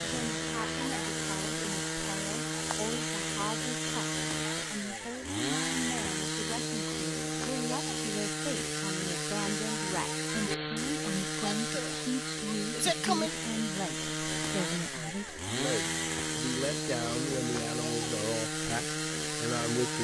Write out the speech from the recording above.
When the captain of the 12 in his toil bore the Hajj's cup, and the 39 men of the wrecking crew were left to their fate on the abandoned wreck, and he intends to teach you to coming and late. Doesn't it, Abbott? Right. Be let down when the animals are all packed, and I'm with you.